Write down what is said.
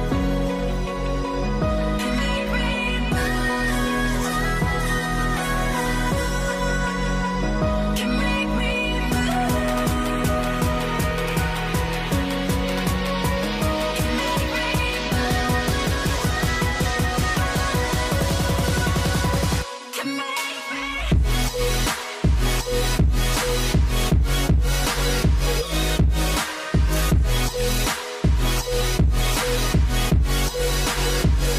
(no speech)